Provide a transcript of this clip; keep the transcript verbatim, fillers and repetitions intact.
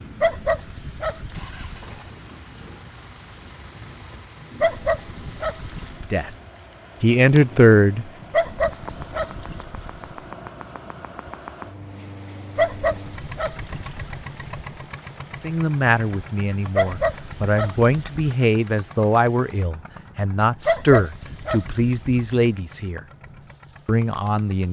Death. He entered third. Nothing the matter with me anymore, but I'm going to behave as though I were ill, and not stir, to please these ladies here. Bring on the